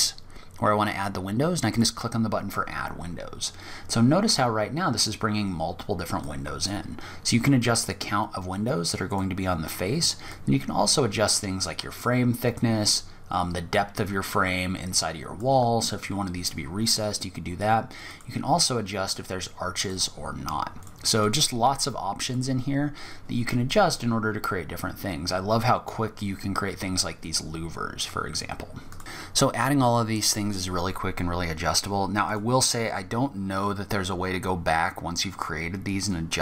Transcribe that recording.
where I want to add the windows, and I can just click on the button for Add Windows. So notice how right now this is bringing multiple different windows in. So you can adjust the count of windows that are going to be on the face, and you can also adjust things like your frame thickness, the depth of your frame inside of your wall. So if you wanted these to be recessed, you could do that. You can also adjust if there's arches or not. So just lots of options in here that you can adjust in order to create different things. I love how quick you can create things like these louvers, for example. So adding all of these things is really quick and really adjustable. Now I will say I don't know that there's a way to go back once you've created these and adjust